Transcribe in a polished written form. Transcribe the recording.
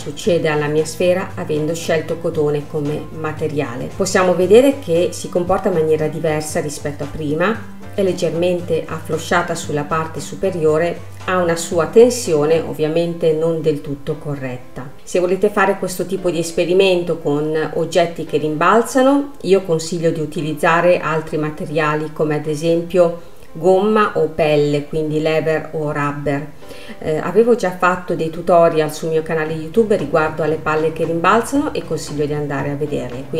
succede alla mia sfera avendo scelto cotone come materiale. Possiamo vedere che si comporta in maniera diversa rispetto a prima, è leggermente afflosciata sulla parte superiore, ha una sua tensione ovviamente non del tutto corretta. Se volete fare questo tipo di esperimento con oggetti che rimbalzano, io consiglio di utilizzare altri materiali come ad esempio gomma o pelle, quindi leather o rubber. Avevo già fatto dei tutorial sul mio canale YouTube riguardo alle palle che rimbalzano e consiglio di andare a vederli.